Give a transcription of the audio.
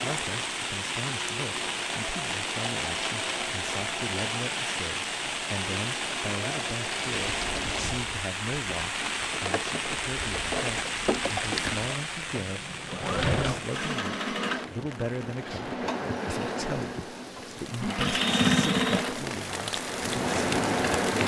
Arthur, with an astonished look, repeated his former action, and softly led me up the stairs, and then, by a little back door, which seemed to have no lock, and which he prepared me to pass into a small empty garret, looking little better than a cupboard. As I tell you, that you best see that